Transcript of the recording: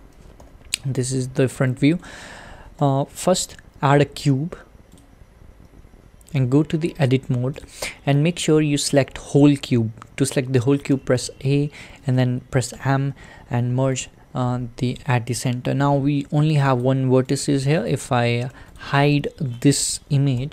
This is the front view. First add a cube and go to the edit mode and make sure you select whole cube. To select the whole cube, press A and then press M and merge at the center. Now we only have one vertices here. If I hide this image